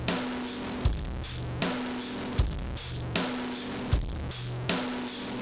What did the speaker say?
(no speech)